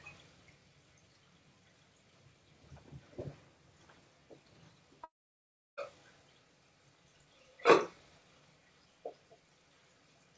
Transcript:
(no speech)